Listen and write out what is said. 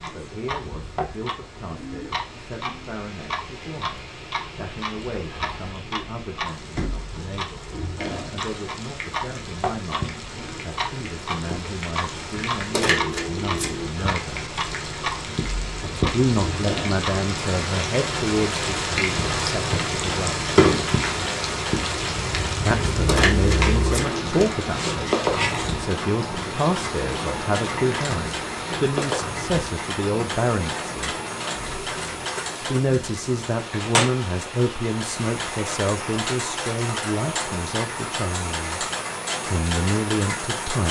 So here was the Gilbert Carstairs 7th Baronet performing, chatting away to some of the other gentlemen of the neighbourhood, and there was not a doubt in my mind that he was the man whom I had seen on the road the night of the murder. Do not let Madame turn her head towards the street a second to the right. That's the man there's been so much talk about lately. Sir Gilbert Carstairs of Havertree House, the new successor to the old baronetcy. He notices that the woman has opium smoked herself into a strange likeness of the child, whom the newly emptied pipe